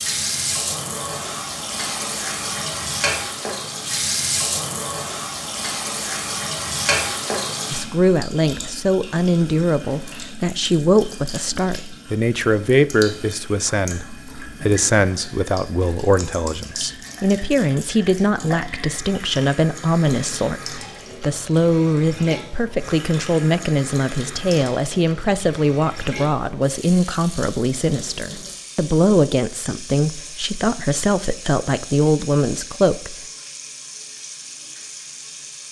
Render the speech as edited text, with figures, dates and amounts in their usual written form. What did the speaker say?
Grew at length so unendurable that she woke with a start. The nature of vapor is to ascend. It ascends without will or intelligence. In appearance, he did not lack distinction of an ominous sort. The slow, rhythmic, perfectly controlled mechanism of his tail as he impressively walked abroad was incomparably sinister. The blow against something, she thought herself it felt like the old woman's cloak,